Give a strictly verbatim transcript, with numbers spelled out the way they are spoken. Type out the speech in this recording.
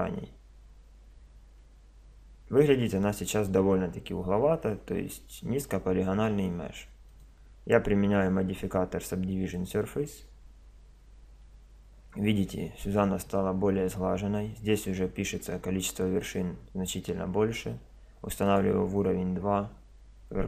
Выглядит она сейчас довольно-таки угловато, то есть низкополигональный mesh. Я применяю модификатор Subdivision Surface. Видите, Сюзанна стала более сглаженной. Здесь уже пишется количество вершин значительно больше. Устанавливаю в уровень два.